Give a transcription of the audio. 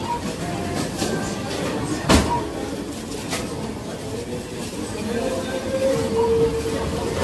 (no speech)